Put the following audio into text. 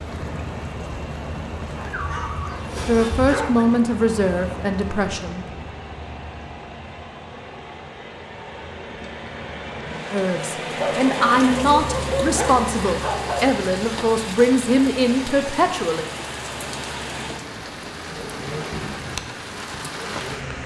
Her first moment of reserve and depression. Herbs. And I'm not responsible. Evelyn, of course, brings him in perpetually.